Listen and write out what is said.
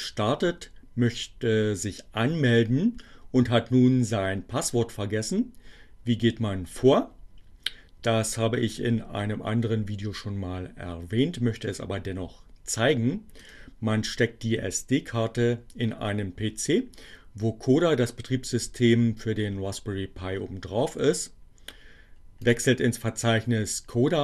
startet, möchte sich anmelden und hat nun sein Passwort vergessen. Wie geht man vor? Das habe ich in einem anderen Video schon mal erwähnt, möchte es aber dennoch zeigen. Man steckt die SD-Karte in einen PC, wo Coda, das Betriebssystem für den Raspberry Pi, oben drauf ist, wechselt ins Verzeichnis Coda